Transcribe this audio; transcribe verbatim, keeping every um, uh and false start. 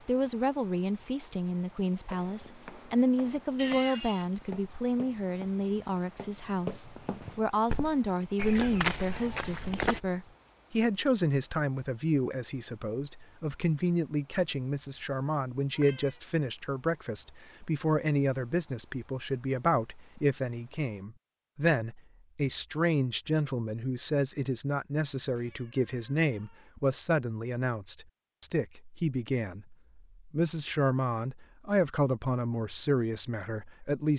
There was revelry and feasting in the Queen's palace, and the music of the royal band could be plainly heard in Lady Auroch's house, where Ozma and Dorothy remained with their hostess and keeper. He had chosen his time with a view, as he supposed, of conveniently catching Missus Charmant when she had just finished her breakfast, before any other business people should be about, if any came. Then, a strange gentleman who says it is not necessary to give his name was suddenly announced. Stick, he began. "Missus Charmant, I have called upon a more serious matter, at least